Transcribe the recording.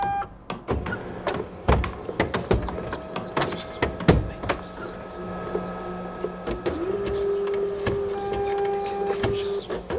(no speech)